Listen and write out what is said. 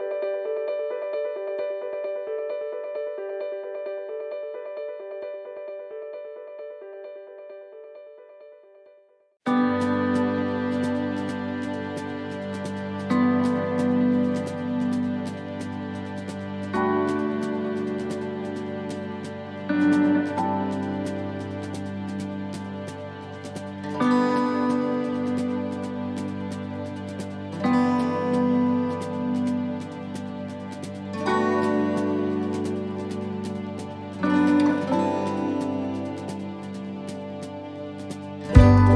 (no speech)